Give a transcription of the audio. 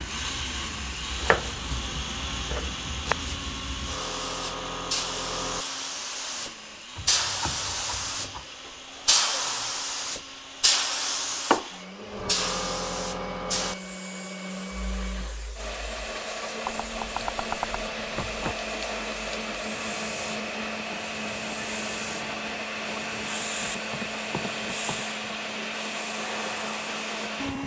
(no speech)